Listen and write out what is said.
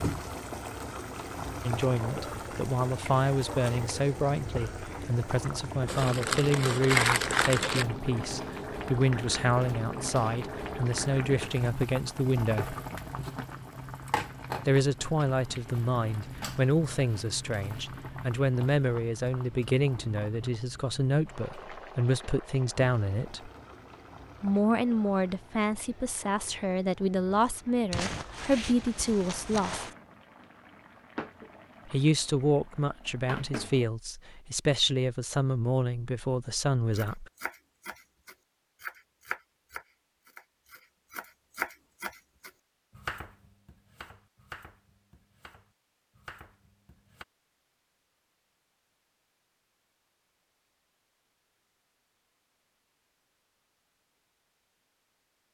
enjoyment that while the fire was burning so brightly and the presence of my father filling the room with safety and peace, the wind was howling outside and the snow drifting up against the window. There is a twilight of the mind when all things are strange, and when the memory is only beginning to know that it has got a notebook and must put things down in it. More and more the fancy possessed her that with the lost mirror, her beauty too was lost. He used to walk much about his fields, especially of a summer morning before the sun was up.